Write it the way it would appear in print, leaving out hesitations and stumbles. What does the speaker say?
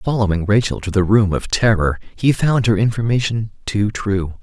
Following Rachel to the room of terror, he found her information too true.